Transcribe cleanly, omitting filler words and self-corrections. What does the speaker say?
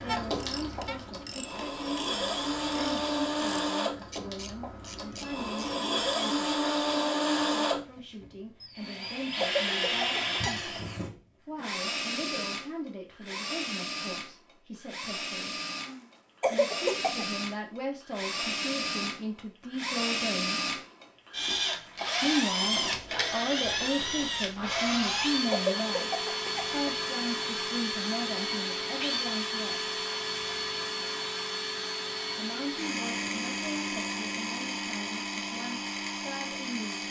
shooting and invented a new ball for teaching. "Why, a literal candidate for the division, of course," he said thoughtfully. And it seems to him that Westall's pursued him into these low dens. Meanwhile, all the old hatred between the two men revived. Hart blanched his crimson more than he had ever blanched yet. The mountain was nothing but his understanding of one sadly moved